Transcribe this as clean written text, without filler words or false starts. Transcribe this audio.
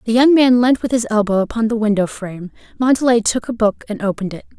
The young man leant with his elbow upon the window frame. Montalais took a book and opened it.